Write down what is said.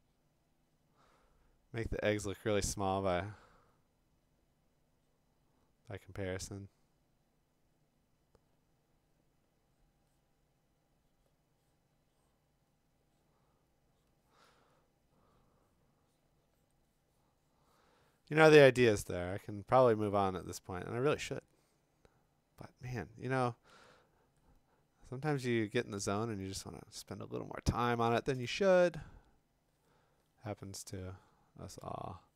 make the eggs look really small by comparison. You know, the idea is there. I can probably move on at this point, and I really should. But man, you know, sometimes you get in the zone and you just want to spend a little more time on it than you should. Happens to us all.